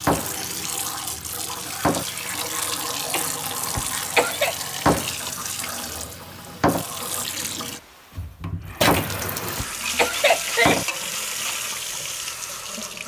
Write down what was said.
(no speech)